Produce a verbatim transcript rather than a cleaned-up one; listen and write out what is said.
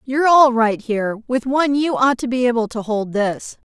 You're all right here. With one, you ought to be able to hold this.